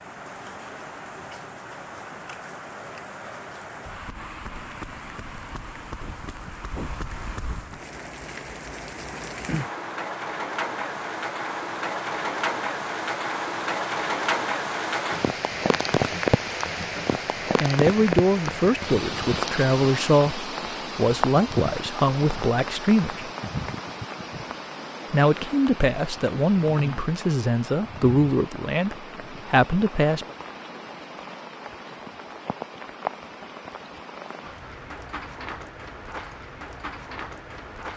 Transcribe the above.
And every door in the first village which the traveler saw was likewise hung with black streamers. Now it came to pass that one morning Princess Zenza, the ruler of the land, happened to pass